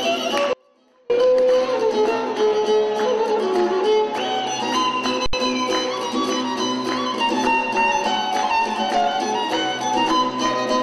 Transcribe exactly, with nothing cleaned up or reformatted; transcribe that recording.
(no speech)